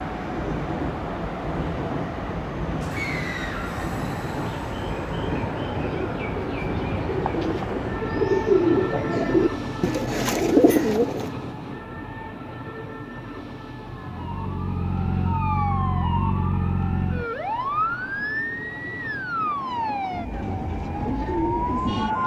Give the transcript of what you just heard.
(no speech)